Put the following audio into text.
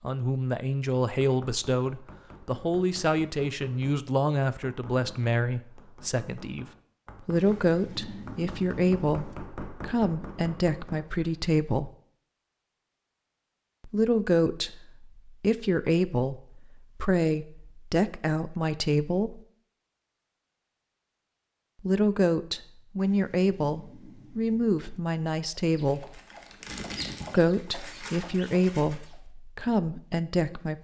on whom the angel hail bestowed, the holy salutation used long after to bless Mary, second Eve. Little goat, if you're able, come and deck my pretty table. Little goat, if you're able, pray, deck out my table. Little goat, when you're able, remove my nice table. Goat, if you're able, come and deck my